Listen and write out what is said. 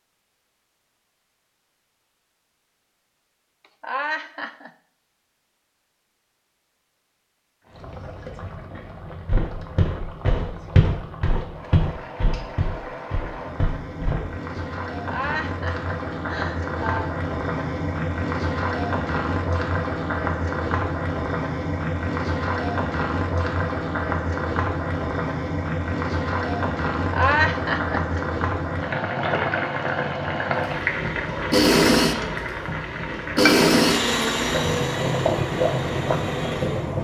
Ah,